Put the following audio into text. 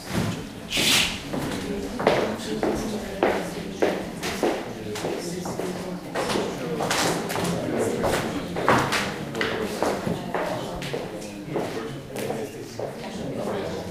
(no speech)